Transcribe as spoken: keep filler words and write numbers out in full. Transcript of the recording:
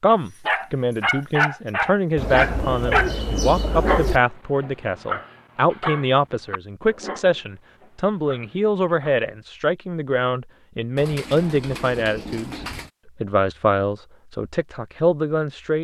"Come!" commanded Tubekins, and turning his back upon them, he walked up the path toward the castle. Out came the officers in quick succession, tumbling heels over head and striking the ground in many undignified attitudes, advised Files, so Tik-Tok held the gun straight